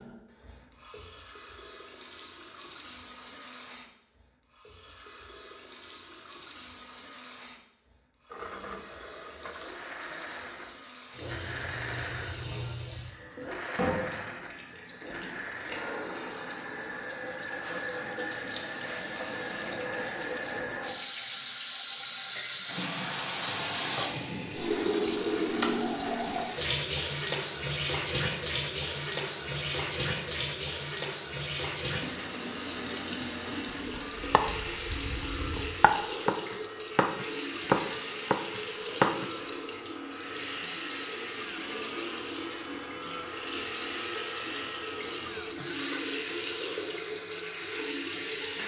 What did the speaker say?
(no speech)